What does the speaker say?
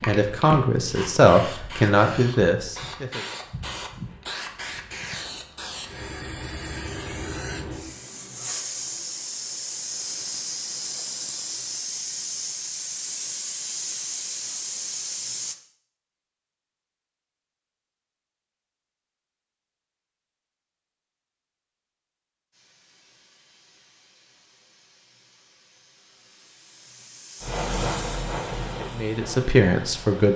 And if Congress itself cannot do this, made its appearance for good